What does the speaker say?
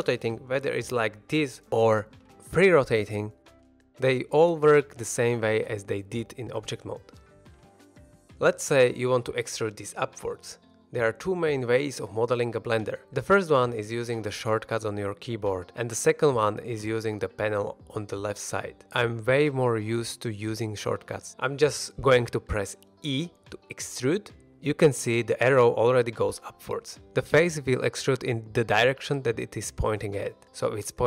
rotating, whether it's like this or free rotating, they all work the same way as they did in object mode. Let's say you want to extrude this upwards. There are two main ways of modeling a blender. The first one is using the shortcuts on your keyboard, and the second one is using the panel on the left side. I'm way more used to using shortcuts. I'm just going to press E to extrude. You can see the arrow already goes upwards. The face will extrude in the direction that it is pointing at. So it's